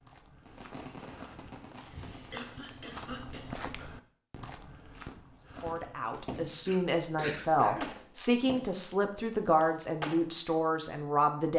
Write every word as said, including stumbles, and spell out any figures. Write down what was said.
Poured out as soon as night fell, seeking to slip through the guards and loot stores and rob the